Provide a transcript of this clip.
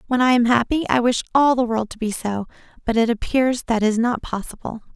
When I am happy, I wish all the world to be so, but it appears that is not possible.